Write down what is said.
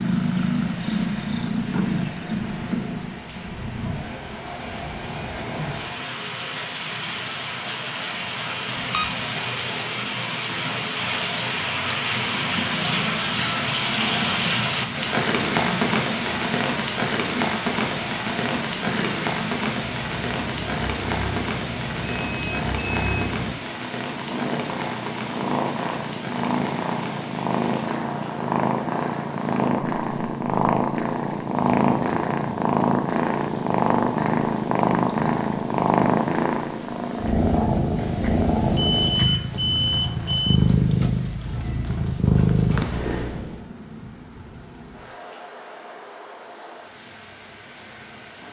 (no speech)